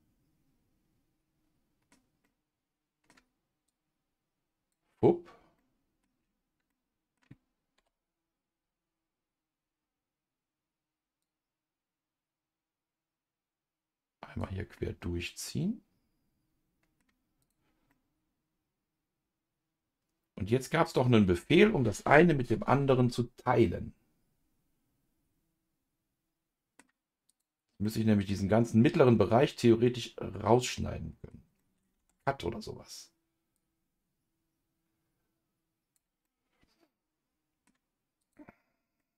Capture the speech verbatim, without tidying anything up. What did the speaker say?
Upp. Einmal hier quer durchziehen. Und jetzt gab es doch einen Befehl, um das eine mit dem anderen zu teilen. Müsste ich nämlich diesen ganzen mittleren Bereich theoretisch rausschneiden können. Cut oder sowas.